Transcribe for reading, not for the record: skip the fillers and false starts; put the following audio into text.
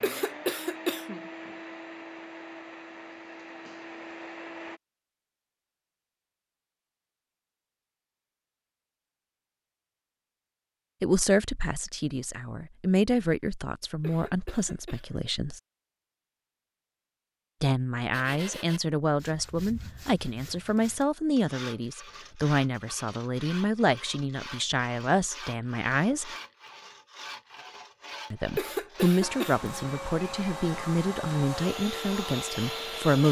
It will serve to pass a tedious hour. It may divert your thoughts from more unpleasant speculations. "Damn my eyes," answered a well-dressed woman. "I can answer for myself and the other ladies. Though I never saw the lady in my life, she need not be shy of us. Damn my eyes." Them, whom Mr. Robinson reported to have been committed on an indictment found against him for a